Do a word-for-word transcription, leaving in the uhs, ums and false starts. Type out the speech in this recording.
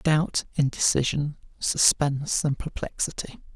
doubt, indecision, suspense and perplexity.